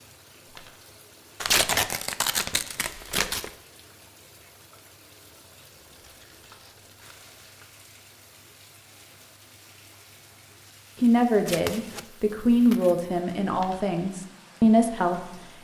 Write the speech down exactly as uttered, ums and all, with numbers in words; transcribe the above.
He never did. The queen ruled him in all things, happiness, health,